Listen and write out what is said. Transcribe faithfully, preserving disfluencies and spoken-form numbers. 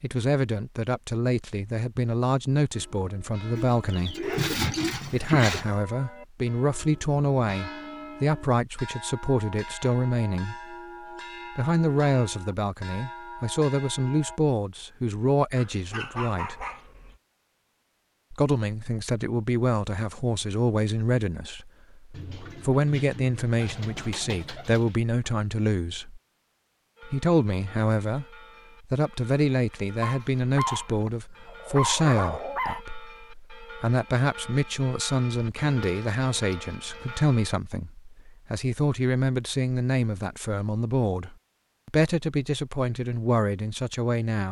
It was evident that up to lately there had been a large notice board in front of the balcony. It had, however, been roughly torn away, the uprights which had supported it still remaining. Behind the rails of the balcony, I saw there were some loose boards whose raw edges looked white. Godalming thinks that it will be well to have horses always in readiness, for when we get the information which we seek, there will be no time to lose. He told me, however, that up to very lately there had been a notice board of "For Sale" up, and that perhaps Mitchell, Sons and Candy, the house agents, could tell me something, as he thought he remembered seeing the name of that firm on the board. Better to be disappointed and worried in such a way now